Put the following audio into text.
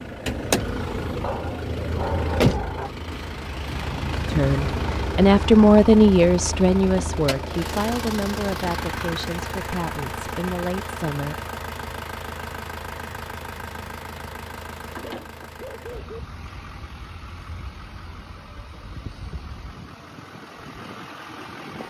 And after more than a year's strenuous work, he filed a number of applications for patents in the late summer.